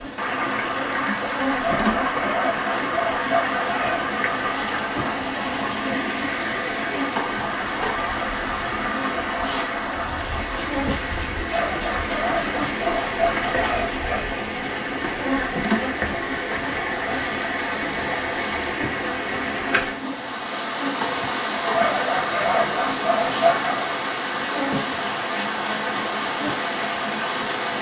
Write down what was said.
(no speech)